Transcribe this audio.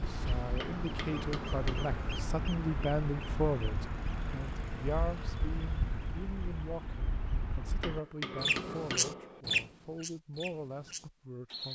So indicator for the neck suddenly bending forward, and the arms being really when walking considerably bent forward or folded more or less upward from